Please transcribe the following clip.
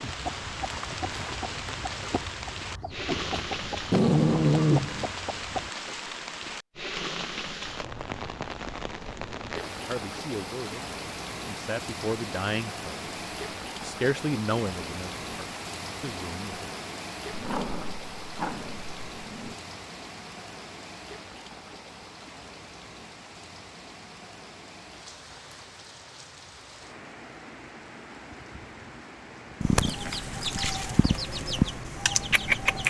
Hardly see a word. He sat before the dying sun, scarcely knowing of the next part.